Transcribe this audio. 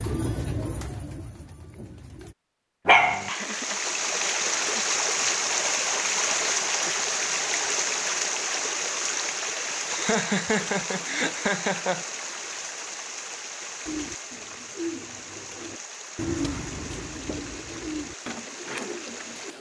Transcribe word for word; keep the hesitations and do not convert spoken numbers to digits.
(no speech)